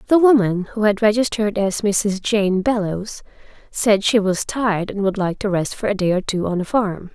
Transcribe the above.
The woman, who had registered as Mrs. Jane Bellows, said she was tired and would like to rest for a day or two on the farm.